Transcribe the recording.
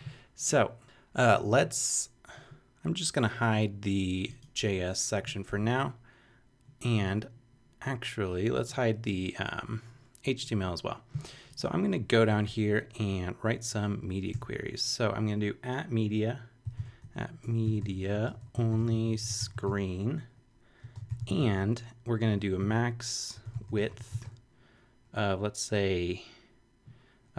So I'm just going to hide the JS section for now. And actually, let's hide the HTML as well. So I'm going to go down here and write some media queries. So I'm going to do @media only screen, and we're going to do a max width of, let's say,